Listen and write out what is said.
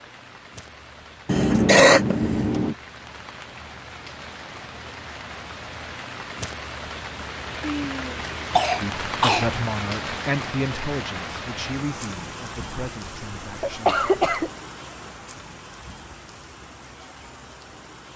That monarch and the intelligence which he received of the present transaction.